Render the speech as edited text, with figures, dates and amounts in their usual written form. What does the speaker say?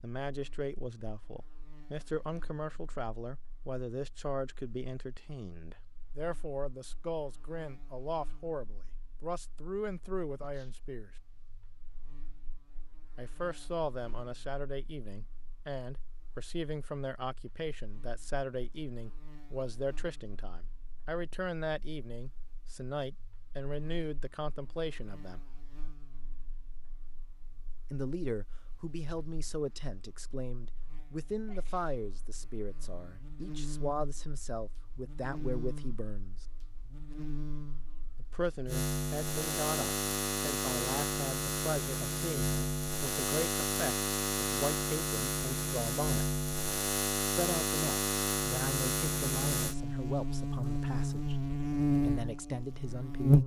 The magistrate was doubtful. Mr. Uncommercial Traveler, whether this charge could be entertained. Therefore the skulls grin aloft horribly, thrust through and through with iron spears. I first saw them on a Saturday evening, and, perceiving from their occupation that Saturday evening was their trysting time, I returned that evening, se'night, and renewed the contemplation of them. And the leader, who beheld me so attent, exclaimed, "Within the fires the spirits are, each swathes himself with that wherewith he burns." The prisoners had been got up, and I last had the pleasure of seeing them, with the great effect of white apron and straw bonnet. Spread out the net, that I may take the lioness and her whelps upon the passage, and then extended his unpitying